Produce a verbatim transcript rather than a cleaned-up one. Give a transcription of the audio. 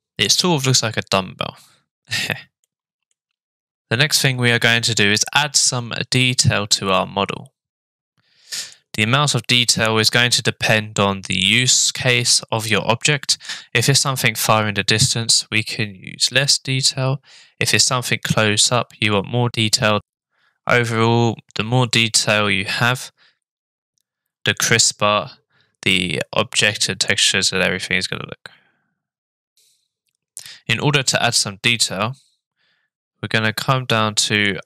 It sort of looks like a dumbbell. The next thing we are going to do is add some detail to our model. The amount of detail is going to depend on the use case of your object. If it's something far in the distance, we can use less detail. If it's something close up, you want more detail. Overall, the more detail you have, the crisper the object and textures and everything is going to look. In order to add some detail, we're going to come down to